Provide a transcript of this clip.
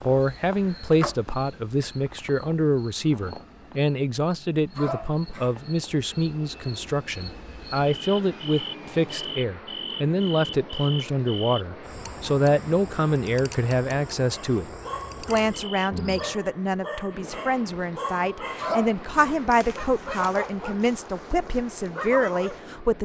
or having placed a pot of this mixture under a receiver, and exhausted it with a pump of Mr. Smeaton's construction, I filled it with fixed air, and then left it plunged under water, so that no common air could have access to it. Glanced around to make sure that none of Toby's friends were in sight, and then caught him by the coat collar and commenced to whip him severely with the